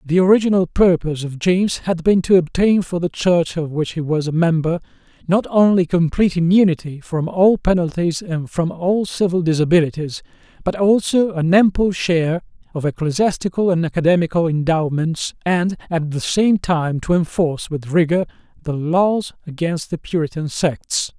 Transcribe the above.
The original purpose of James had been to obtain for the church of which he was a member not only complete immunity from all penalties and from all civil disabilities, but also an ample share of ecclesiastical and academical endowments, and at the same time to enforce with rigor the laws against the Puritan sects.